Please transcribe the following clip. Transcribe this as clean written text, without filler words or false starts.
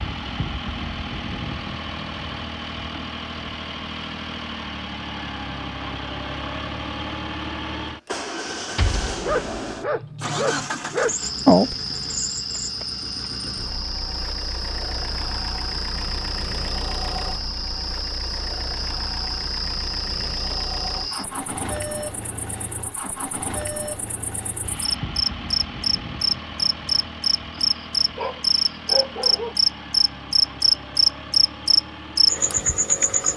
Oh.